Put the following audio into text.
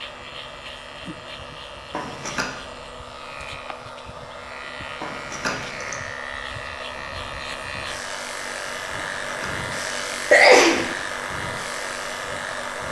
(no speech)